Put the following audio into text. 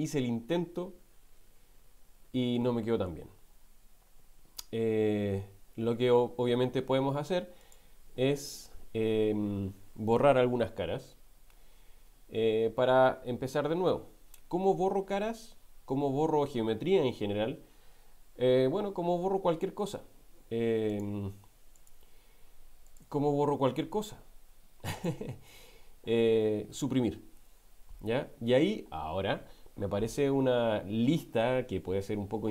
hice el intento y no me quedó tan bien. Lo que obviamente podemos hacer es borrar algunas caras para empezar de nuevo. ¿Cómo borro caras? ¿Cómo borro geometría en general? Bueno, como borro cualquier cosa. ¿Cómo borro cualquier cosa? Suprimir. ¿Ya? Y ahí ahora me aparece una lista que puede ser un poco